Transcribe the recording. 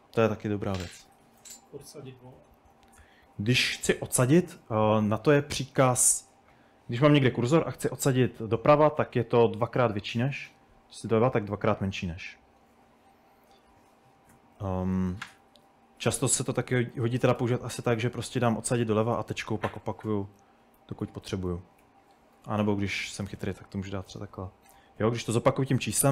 To je taky dobrá věc. Když chci odsadit, na to je příkaz, když mám někde kurzor a chci odsadit doprava, tak je to 2x větší než, když doleva, tak 2x menší než. Často se to taky hodí teda používat asi tak, že prostě dám odsadit doleva a tečkou pak opakuju, dokud potřebuju. A nebo když jsem chytrý, tak to můžu dát třeba takhle. Jo, když to zopakuju tím číslem,